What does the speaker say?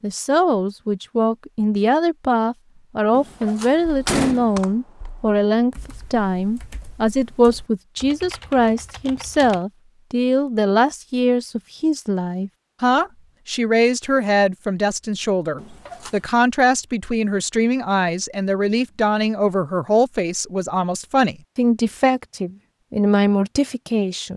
The souls which walk in the other path are often very little known for a length of time, as it was with Jesus Christ himself till the last years of his life. Huh? She raised her head from Destin's shoulder. The contrast between her streaming eyes and the relief dawning over her whole face was almost funny. Defective in my mortification.